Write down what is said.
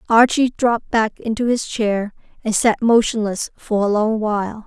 Archie dropped back into his chair and sat motionless for a long while.